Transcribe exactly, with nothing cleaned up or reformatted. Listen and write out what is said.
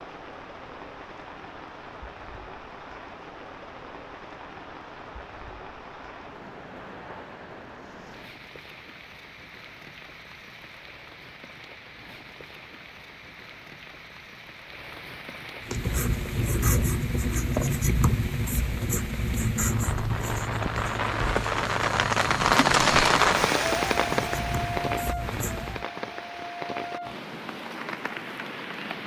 (no speech)